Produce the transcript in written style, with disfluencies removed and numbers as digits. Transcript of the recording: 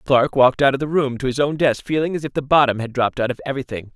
Clark walked out of the room to his own desk, feeling as if the bottom had dropped out of everything.